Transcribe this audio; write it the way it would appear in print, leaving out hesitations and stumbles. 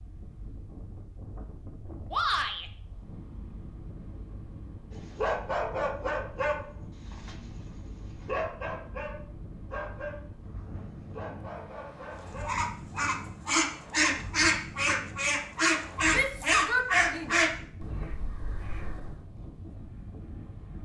Why?